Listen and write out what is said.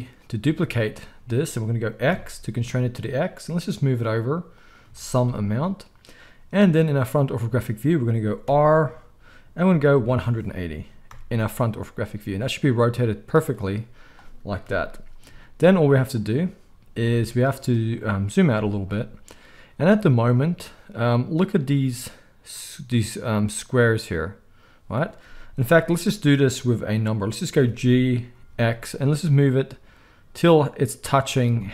to duplicate this, and we're going to go X to constrain it to the X, and let's just move it over some amount. And then in our front orthographic view, we're going to go R, and we're going to go 180 in our front orthographic view, and that should be rotated perfectly like that. Then all we have to do is we have to zoom out a little bit, and at the moment, look at these squares here, right? In fact, let's just do this with a number. Let's just go G, X, and let's just move it till it's touching